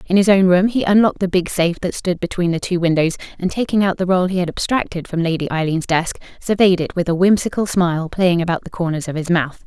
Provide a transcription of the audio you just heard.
In his own room, he unlocked the big safe that stood between the two windows and, taking out the roll he had abstracted from Lady Eileen's desk, surveyed it with a whimsical smile playing about the corners of his mouth.